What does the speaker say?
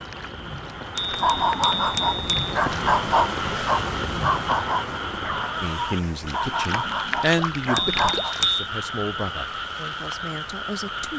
The hymns in the kitchen, and the ubiquity of her small brother. Abel's mantle is a